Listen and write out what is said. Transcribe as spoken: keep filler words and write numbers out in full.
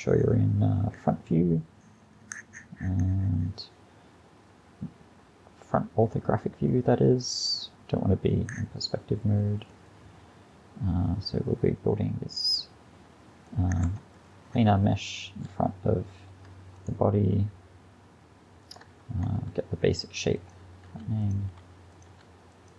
show you in uh, front view and front orthographic view, that is. Don't want to be in perspective mode. Uh, so we'll be building this uh, planar mesh in front of the body. Uh, get the basic shape name.